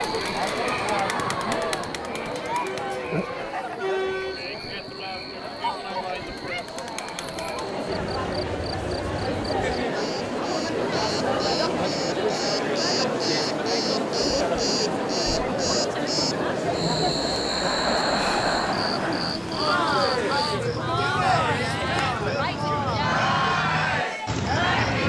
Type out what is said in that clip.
(no speech)